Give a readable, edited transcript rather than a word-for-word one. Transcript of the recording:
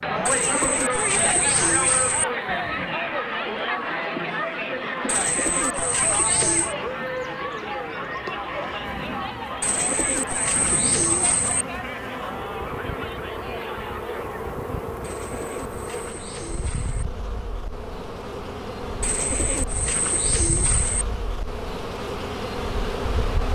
(no speech)